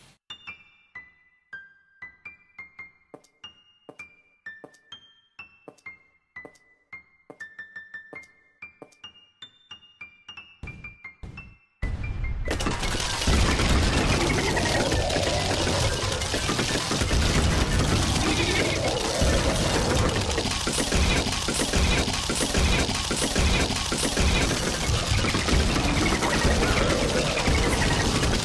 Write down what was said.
(no speech)